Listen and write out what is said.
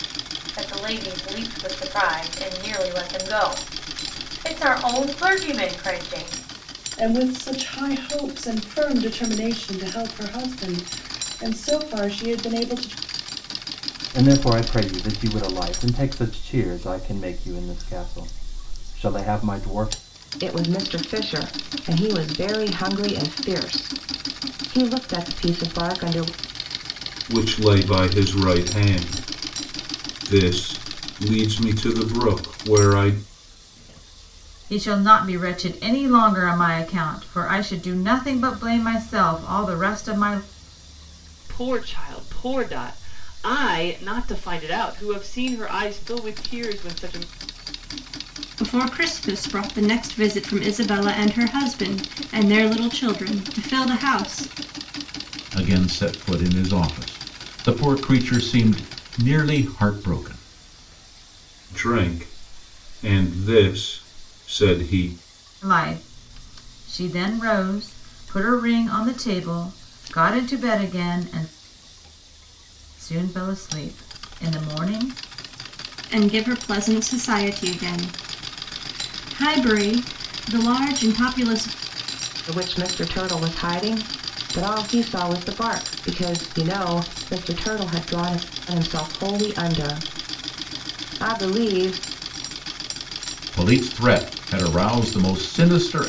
that the ladies leaped with surprise and nearly let them go. "It's our own clergyman," cried Jane. And with such high hopes and firm determination to help her husband, and so far she had been able to... And therefore I pray you that you would alight, and take such cheer as I can make you in this castle. Shall I have my dwarf? It was Mr. Fisher, and he was very hungry and fierce. He looked at the piece of bark under which lay by his right hand. "This leads me to the brook, where He shall not be wretched any longer on my account, for I should do nothing but blame myself all the rest of my..." Poor child, poor Dot. I, not to find it out, who have seen her eyes fill with tears when such a... Before Crispus brought the next visit from Isabella and her husband and their little children to fill the house. Again set foot in his office. The poor creature seemed nearly heartbroken. "Drink, and this," said he. "Life." She then rose, put her ring on the table, got into bed again, and soon fell asleep. In the morning, and give her pleasant society again. Highbury, the large and populous in which Mr. Turtle was hiding, but all he saw was the bark, because, you know, Mr. Turtle had drawn himself wholly under. I believe Polite's threat had aroused the most sinister